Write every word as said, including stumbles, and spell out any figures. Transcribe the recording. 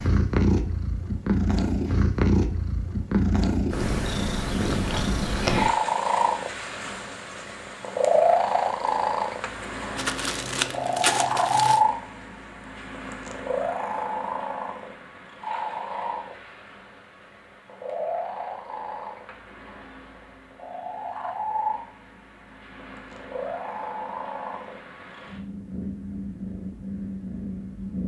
(no speech)